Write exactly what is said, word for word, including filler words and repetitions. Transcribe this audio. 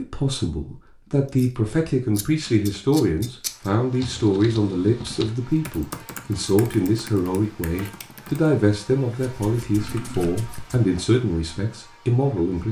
possible that the prophetic and priestly historians found these stories on the lips of the people and sought in this heroic way to divest them of their polytheistic form and in certain respects immoral implications.